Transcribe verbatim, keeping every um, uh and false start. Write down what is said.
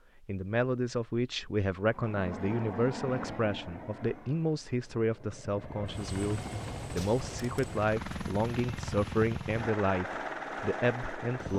in the melodies of which we have recognized the universal expression of the inmost history of the self-conscious will, the most secret life, longing, suffering, and the life, the ebb and flow